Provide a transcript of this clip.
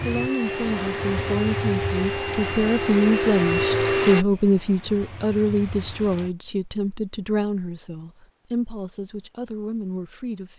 Learning fungus in a foreign country, prepare for being blemished. Her hope in the future utterly destroyed, she attempted to drown herself. Impulses which other women were free to